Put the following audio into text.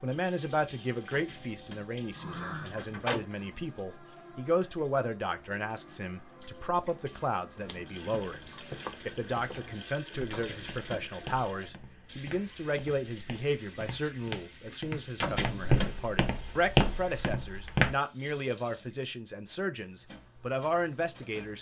When a man is about to give a great feast in the rainy season and has invited many people, he goes to a weather doctor and asks him to prop up the clouds that may be lowering. If the doctor consents to exert his professional powers, he begins to regulate his behavior by certain rules as soon as his customer has departed. Direct predecessors, not merely of our physicians and surgeons, but of our investigators